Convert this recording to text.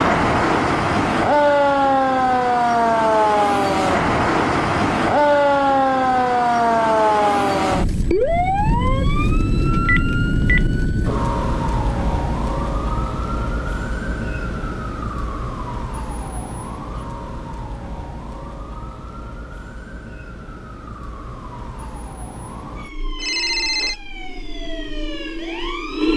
(no speech)